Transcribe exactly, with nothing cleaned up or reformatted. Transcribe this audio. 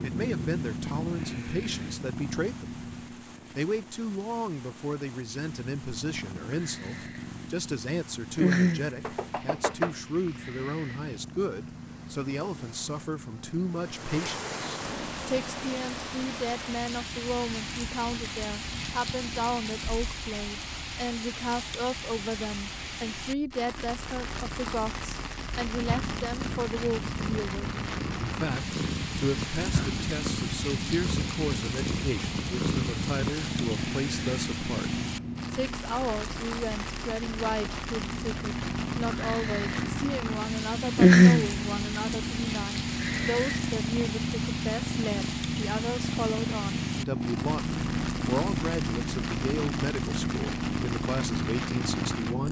It may have been their tolerance and patience that betrayed them. They wait too long before they resent an imposition or insult. Just as ants are too energetic, cats too shrewd for their own highest good, so the elephants suffer from too much patience. Shakespeare and three dead men of the Romans recounted there, up and down that oak glade, and we cast earth over them, and three dead bastards of the Goths, and we left them for the wolves to deal with. In fact, to have passed the tests of so fierce a course of education gives them a title to a place thus apart. Six hours we went spreading wide through the thicket, not always seeing one another but knowing one another to be nigh. Those that knew the thicket best led, the others followed on. W. Lawton were all graduates of the Yale Medical School in the classes of eighteen sixty-one